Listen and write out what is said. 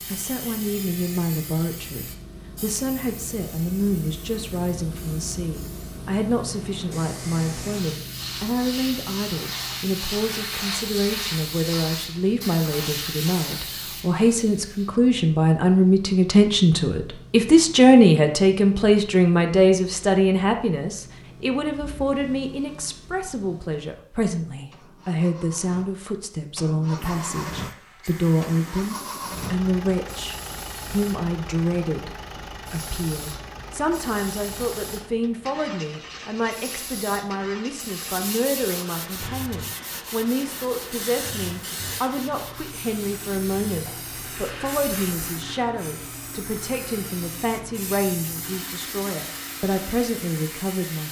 I sat one evening in my laboratory. The sun had set and the moon was just rising from the sea. I had not sufficient light for my employment, and I remained idle in a pause of consideration of whether I should leave my labour for the night or hasten its conclusion by an unremitting attention to it. If this journey had taken place during my days of study and happiness, it would have afforded me inexpressible pleasure. Presently, I heard the sound of footsteps along the passage. The door opened, and the wretch, whom I dreaded, appeared. Sometimes I thought that the fiend followed me and might expedite my remissness by murdering my companion. When these thoughts possessed me, I would not quit Henry for a moment, but followed him as his shadow to protect him from the fancied range of his destroyer. But I presently recovered my